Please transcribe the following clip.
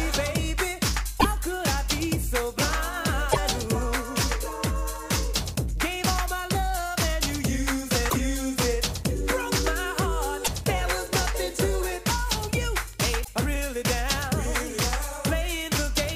(no speech)